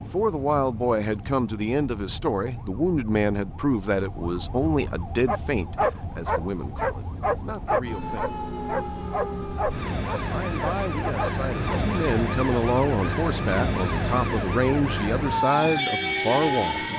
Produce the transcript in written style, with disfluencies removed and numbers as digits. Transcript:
Before the wild boy had come to the end of his story, the wounded man had proved that it was only a dead faint, as the women call it, not the real thing. By and by, we got sight of two men coming along on horseback on the top of the range the other side of the far wall.